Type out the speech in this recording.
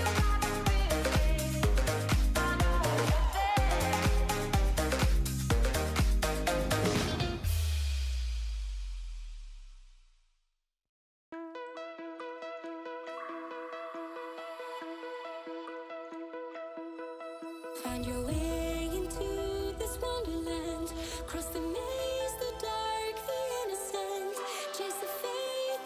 Find your way into this wonderland. Cross the